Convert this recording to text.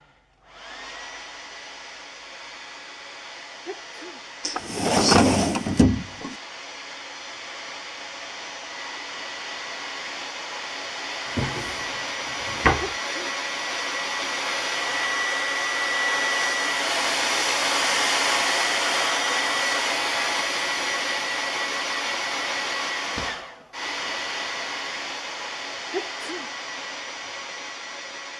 (no speech)